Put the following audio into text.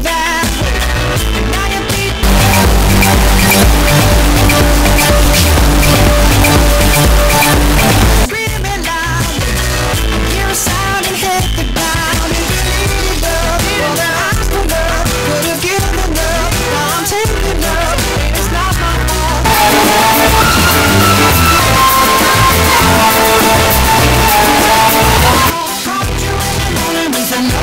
(no speech)